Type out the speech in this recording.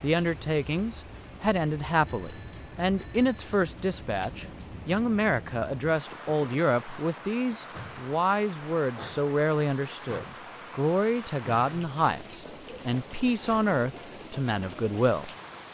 The undertakings had ended happily, and in its first dispatch, Young America addressed Old Europe with these wise words so rarely understood: "Glory to God in the highest, and peace on earth to men of good will."